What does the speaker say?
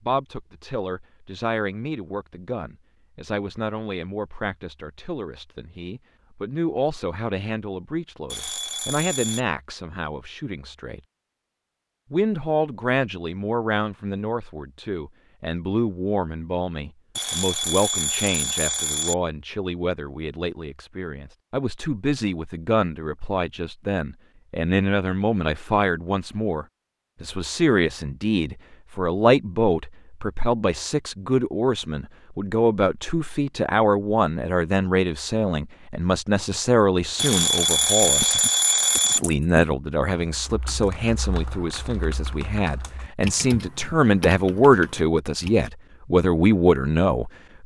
Bob took the tiller, desiring me to work the gun, as I was not only a more practiced artillerist than he, but knew also how to handle a breech-loader, and I had the knack, somehow, of shooting straight. Wind hauled gradually more round from the northward, too, and blew warm and balmy, a most welcome change after the raw and chilly weather we had lately experienced. I was too busy with the gun to reply just then, and in another moment I fired once more. This was serious indeed, for a light boat, propelled by 6 good oarsmen, would go about 2 feet to hour 1 at our then rate of sailing, and must necessarily soon overhaul us. Lee nettled at our having slipped so handsomely through his fingers as we had, and seemed determined to have a word or two with us yet, whether we would or no,